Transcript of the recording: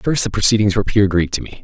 First, the proceedings were pure Greek to me.